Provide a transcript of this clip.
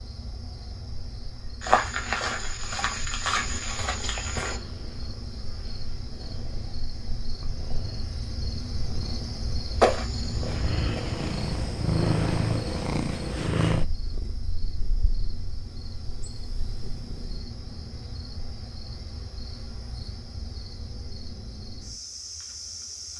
(no speech)